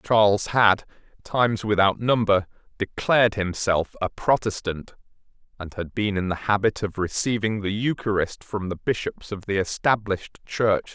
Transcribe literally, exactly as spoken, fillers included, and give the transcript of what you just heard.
Charles had, times without number, declared himself a Protestant, and had been in the habit of receiving the Eucharist from the bishops of the established church